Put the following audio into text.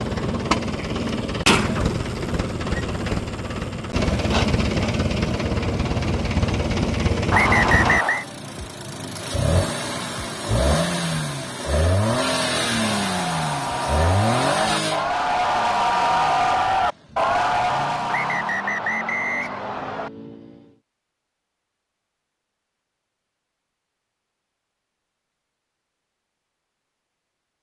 (no speech)